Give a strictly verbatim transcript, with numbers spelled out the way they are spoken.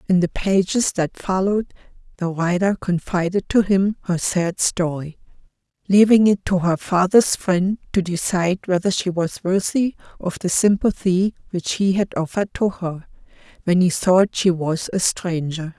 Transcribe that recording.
In the pages that followed, the writer confided to him her sad story, leaving it to her father's friend to decide whether she was worthy of the sympathy which he had offered to her, when he thought she was a stranger.